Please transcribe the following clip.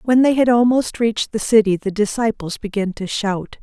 When they had almost reached the city, the disciples began to shout,